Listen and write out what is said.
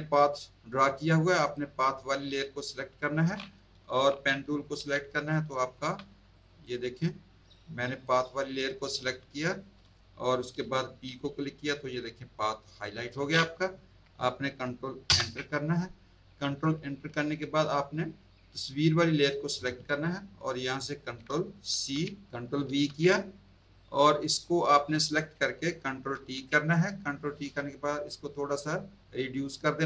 Path draw किया हुआ है, आपने पाथ वाली लेयर को सिलेक्ट करना है और पेन टूल को सिलेक्ट करना है। तो आपका ये देखें मैंने पाथ वाली लेयर को सिलेक्ट किया और उसके बाद पी को क्लिक किया तो ये देखें पाथ हाईलाइट हो गया आपका। आपने कंट्रोल एंटर करना है। कंट्रोल एंटर करने के बाद आपने तस्वीर वाली लेयर को सिलेक्ट करना है और यहाँ से कंट्रोल सी कंट्रोल वी किया और इसको आपने सिलेक्ट करके कंट्रोल टी करना है। कंट्रोल टी करने के बाद इसको थोड़ा सा रिड्यूस कर देना।